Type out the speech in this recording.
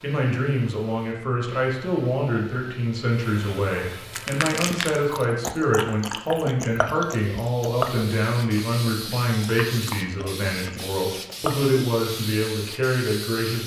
In my dreams along at first, I still wandered 13 centuries away, and my unsatisfied spirit went calling and harking all up and down the unreclining vacancies of a vanished world. How good it was to be able to carry that gracious